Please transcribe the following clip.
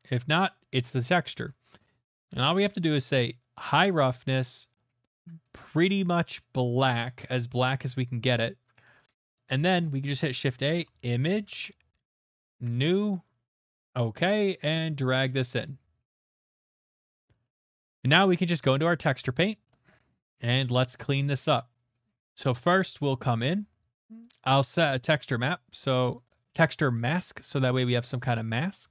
If not, it's the texture. And all we have to do is say high roughness, pretty much black as we can get it. And then we can just hit Shift A, image, new, okay, and drag this in. And now we can just go into our texture paint and let's clean this up. So first we'll come in. I'll set a texture map, so texture mask, so that way we have some kind of mask.